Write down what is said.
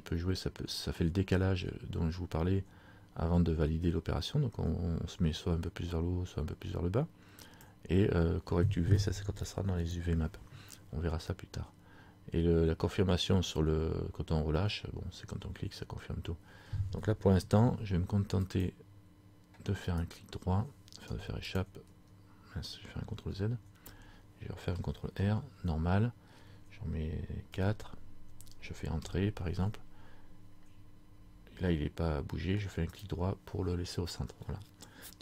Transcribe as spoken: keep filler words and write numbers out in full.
peut jouer, ça, peut, ça fait le décalage dont je vous parlais avant de valider l'opération. Donc on, on se met soit un peu plus vers le haut, soit un peu plus vers le bas. Et euh, correct U V, ça c'est quand ça sera dans les U V maps. On verra ça plus tard. Et le, la confirmation sur le quand on relâche, bon, c'est quand on clique, ça confirme tout. Donc là pour l'instant, je vais me contenter de faire un clic droit, enfin de faire échappe. Mince, je vais faire un contrôle Z. Je vais refaire un contrôle R, normal. J'en mets quatre. Je fais entrer par exemple. Et là il n'est pas bougé, je fais un clic droit pour le laisser au centre. Voilà.